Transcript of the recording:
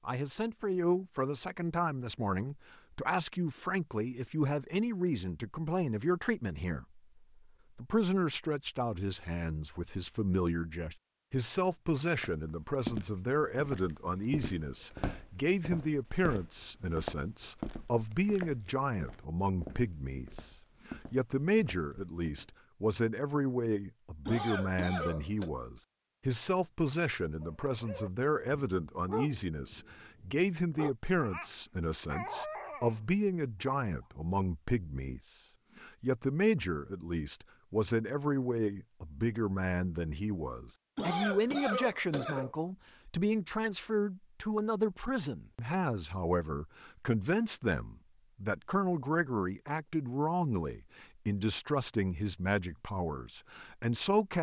I have sent for you for the second time this morning to ask you frankly if you have any reason to complain of your treatment here." The prisoner stretched out his hands with his familiar gesture. His self-possession in the presence of their evident uneasiness gave him the appearance, in a sense, of being a giant among pygmies. Yet the Major, at least, was in every way a bigger man than he was. His self-possession in the presence of their evident uneasiness gave him the appearance, in a sense, of being a giant among pygmies. Yet the Major, at least, was in every way a bigger man than he was. "Have you any objections, Mankell, to being transferred to another prison?" Has, however, convinced them that Colonel Gregory acted wrongly in distrusting his magic powers, and so